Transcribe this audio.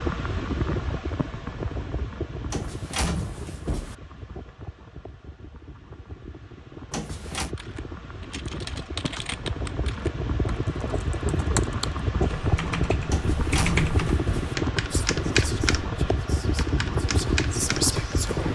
(no speech)